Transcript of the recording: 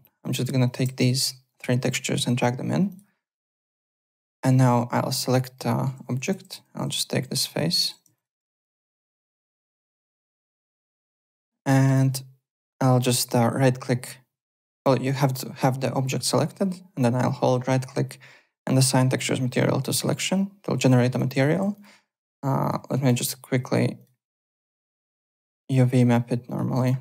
I'm just going to take these 3 textures and drag them in. And now I'll select object. I'll just take this face. And I'll just right click. Well, you have to have the object selected, and then I'll hold right click and assign textures material to selection. It'll generate a material. Let me just quickly UV map it normally.